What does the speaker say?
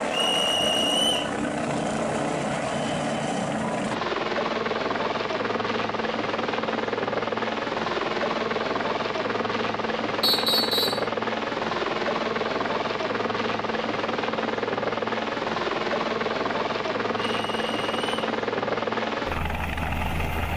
(no speech)